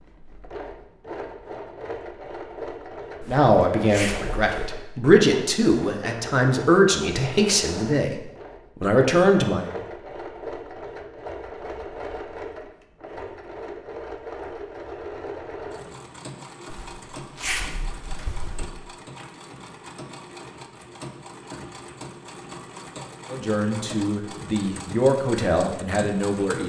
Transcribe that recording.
Now I began to regret it. Bridget, too, at times urged me to hasten the day. When I returned to my... adjourned to the York Hotel and had a nobler evening.